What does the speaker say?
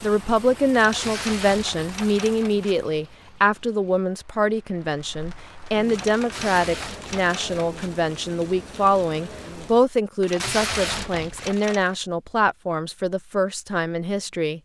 The Republican National Convention, meeting immediately after the Women's Party Convention, and the Democratic National Convention the week following, both included suffrage planks in their national platforms for the first time in history.